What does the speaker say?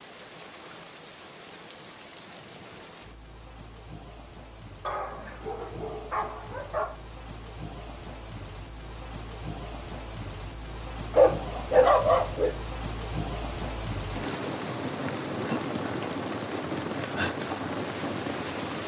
(no speech)